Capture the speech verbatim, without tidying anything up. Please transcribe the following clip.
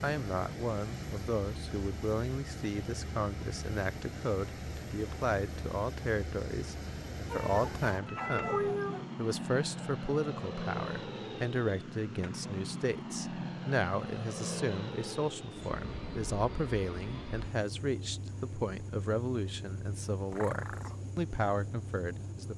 I am not one of those who would willingly see this Congress enact a code to be applied to all territories and for all time to come. It was first for political power and directed against new states. Now it has assumed a social form, is all-prevailing, and has reached the point of revolution and civil war. The only power conferred is the